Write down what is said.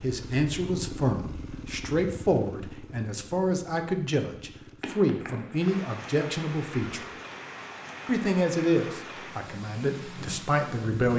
His answer was firm, straightforward, and as far as I could judge, free from any objectionable feature. "Everything as it is," I commanded, despite the rebellion